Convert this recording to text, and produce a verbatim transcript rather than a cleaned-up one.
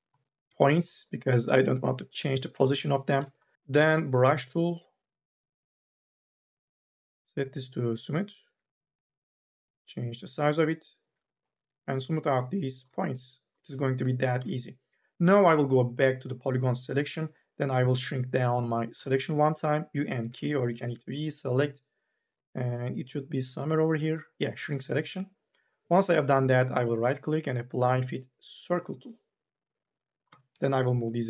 points because I don't want to change the position of them. Then brush tool. Set this to smooth. Change the size of it and smooth out these points. It is going to be that easy. Now I will go back to the polygon selection. Then I will shrink down my selection one time, U N key, or you can hit V, select, and it should be somewhere over here. Yeah, shrink selection. Once I have done that, I will right click and apply fit circle tool. Then I will move these